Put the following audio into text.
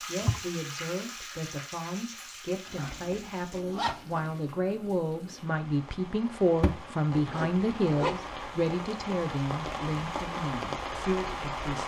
Yet we observed that the fawns skipped and played happily, while the gray wolves might be peeping forth from behind the hills, ready to tear them limb from limb. Fruit of this